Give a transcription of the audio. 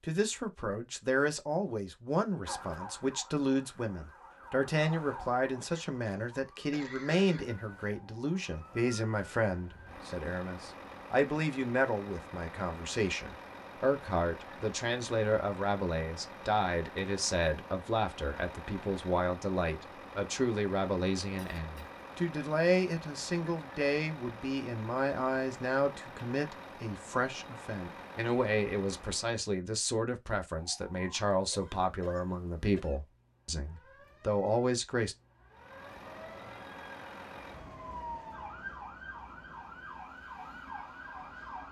To this reproach there is always one response which deludes women. D'Artagnan replied in such a manner that Kitty remained in her great delusion. "Bazin, my friend," said Aramis, "I believe you meddle with my conversation." Urquhart, the translator of Rabelais, died, it is said, of laughter at the people's wild delight, a truly Rabelaisian end. To delay it a single day would be, in my eyes, now to commit a fresh offense. In a way, it was precisely this sort of preference that made Charles so popular among the people. Though always graced.